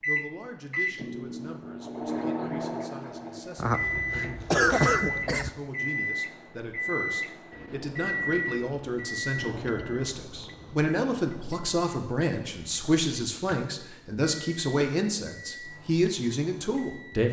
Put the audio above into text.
Though the large addition to its numbers which the increase in size necessitated made it somewhat less homogeneous than at first, it did not greatly alter its essential characteristics. When an elephant plucks off a branch and squishes his flanks and thus keeps away insects, he is using a tool. Dave?